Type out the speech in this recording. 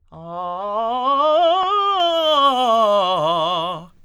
(no speech)